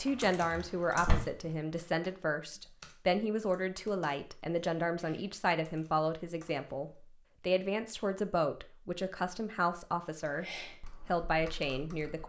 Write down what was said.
2 gendarmes who were opposite to him descended first. Then he was ordered to alight, and the gendarmes on each side of him followed his example. They advanced towards a boat, which a custom-house officer held by a chain near the